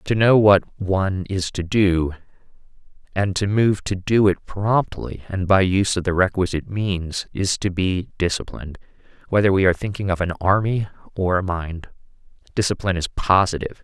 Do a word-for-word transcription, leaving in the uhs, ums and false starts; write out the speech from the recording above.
To know what one is to do, and to move to do it promptly and by use of the requisite means, is to be disciplined, whether we are thinking of an army or a mind. Discipline is positive.